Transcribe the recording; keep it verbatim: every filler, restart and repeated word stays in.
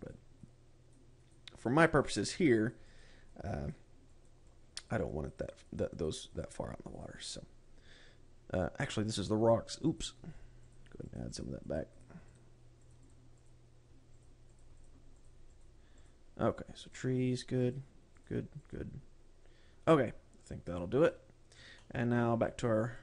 But for my purposes here, uh, I don't want it that, that those that far out in the water. So uh, actually, this is the rocks. Oops. Go ahead and add some of that back. Okay, so trees, good, good, good. Okay, I think that'll do it. And now back to our